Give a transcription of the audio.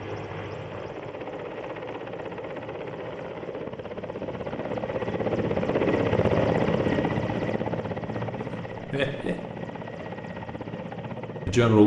General